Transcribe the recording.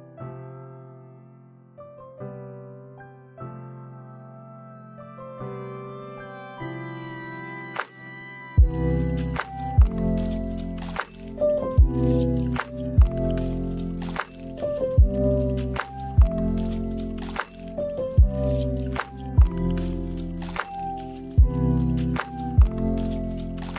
(no speech)